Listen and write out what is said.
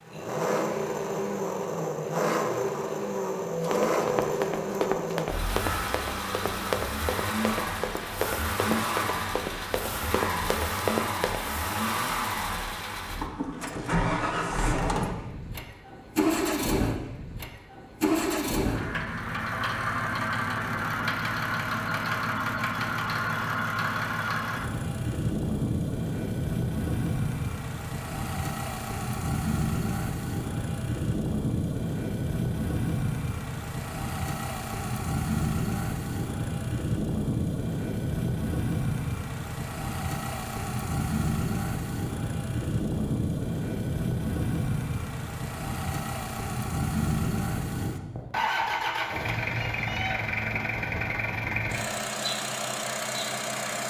(no speech)